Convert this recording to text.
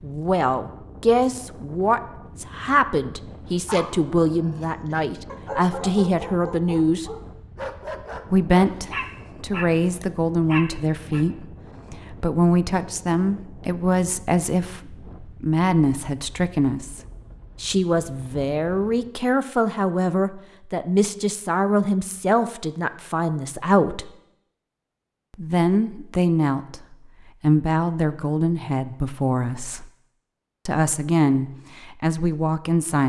"Well, guess what's happened?" he said to William that night after he had heard the news. We bent to raise the golden one to their feet, but when we touched them, it was as if madness had stricken us. She was very careful, however, that Mr. Cyril himself did not find this out. Then they knelt and bowed their golden head before us. To us again, as we walk in silence.